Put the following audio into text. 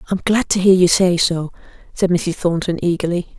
"I'm glad to hear you say so," said Mrs. Thornton eagerly.